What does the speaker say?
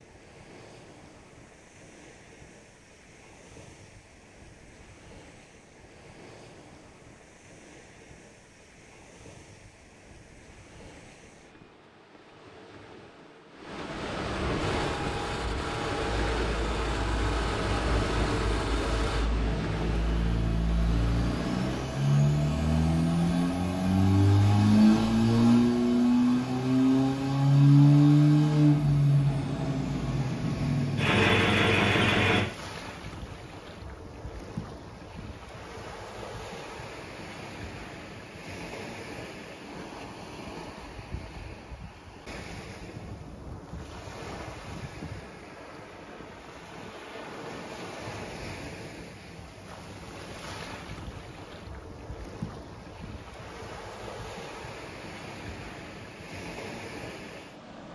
(no speech)